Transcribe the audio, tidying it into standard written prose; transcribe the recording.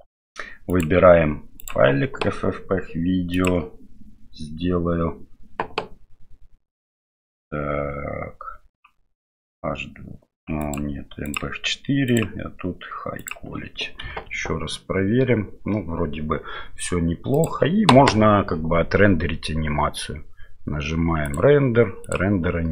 Выбираем файлик FFmpeg видео. Сделаю так. Нет, MP4, а тут High Quality. Еще раз проверим. Ну, вроде бы все неплохо. И можно как бы отрендерить анимацию. Нажимаем рендер, рендер